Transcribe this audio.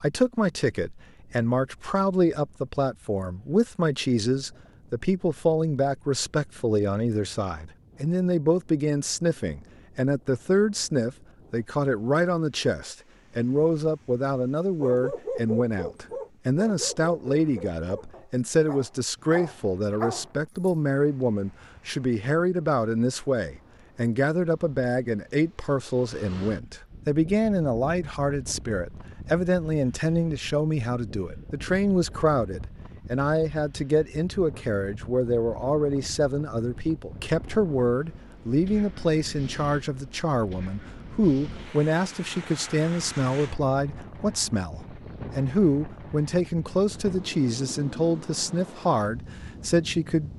I took my ticket and marched proudly up the platform with my cheeses, the people falling back respectfully on either side. And then they both began sniffing, and at the third sniff, they caught it right on the chest and rose up without another word and went out. And then a stout lady got up and said it was disgraceful that a respectable married woman should be harried about in this way, and gathered up a bag and 8 parcels and went. They began in a light-hearted spirit, evidently intending to show me how to do it. The train was crowded, and I had to get into a carriage where there were already 7 other people. Kept her word, leaving the place in charge of the charwoman, who, when asked if she could stand the smell, replied, "What smell?" And who, when taken close to the cheeses and told to sniff hard, said she could